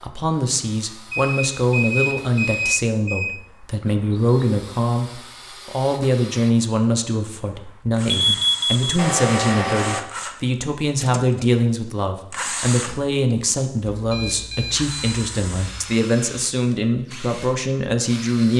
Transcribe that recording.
Upon the seas, one must go in a little undecked sailing boat that may be rowed in a calm. All the other journeys one must do afoot, none aiding. And between 17 and 30, the utopians have their dealings with love, and the play and excitement of love is a chief interest in life. The events assumed in proportion as he drew near